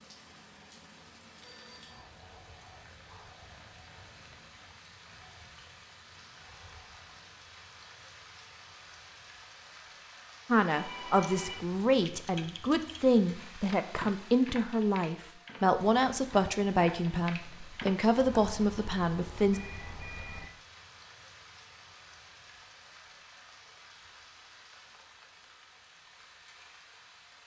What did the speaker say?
Hannah, of this great and good thing that had come into her life. Melt 1 ounce of butter in a baking pan, then cover the bottom of the pan with thin...